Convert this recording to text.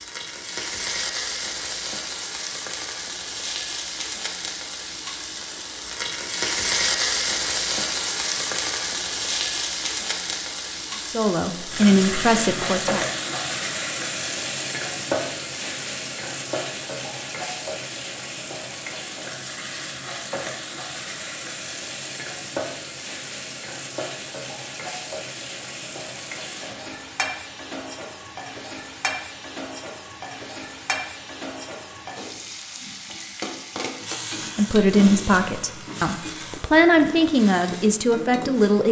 Solo in an impressive quartet. And put it in his pocket. The plan I'm thinking of is to effect a little